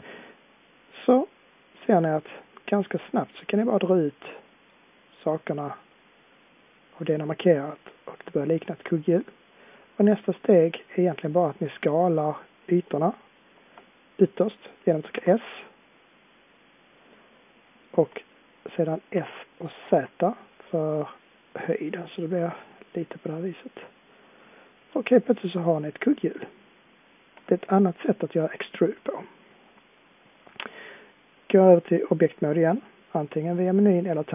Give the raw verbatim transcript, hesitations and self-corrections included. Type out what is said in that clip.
Så ser ni att ganska snabbt så kan ni bara dra ut sakerna av det ni har markerat och det börjar likna ett kugghjul. Och nästa steg är egentligen bara att ni skalar ytorna ytterst genom att trycka S. Och sedan F och Z för höjden, så det blir lite på det här viset. Och helt plötsligt så har ni ett kugghjul. Det är ett annat sätt att göra extrude på. Gå över till objektmode igen, antingen via menyn eller